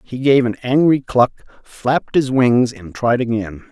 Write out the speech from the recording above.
He gave an angry cluck, flapped his wings, and tried again.